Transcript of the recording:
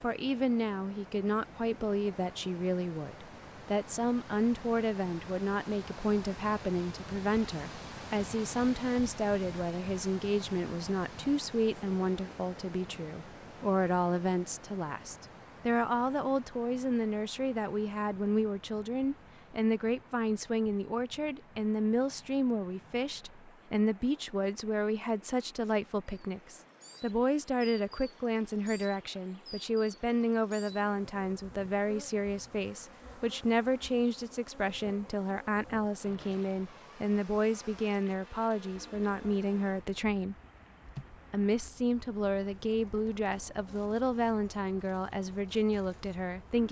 For even now he could not quite believe that she really would, that some untoward event would not make a point of happening to prevent her, as he sometimes doubted whether his engagement was not too sweet and wonderful to be true, or at all events to last. "There are all the old toys in the nursery that we had when we were children, and the grapevine swing in the orchard, and the mill stream where we fished, and the beech woods where we had such delightful picnics." The boys darted a quick glance in her direction, but she was bending over the valentines with a very serious face, which never changed its expression till her Aunt Allison came in, and the boys began their apologies for not meeting her at the train. A mist seemed to blur the gay blue dress of the little Valentine girl as Virginia looked at her, thinking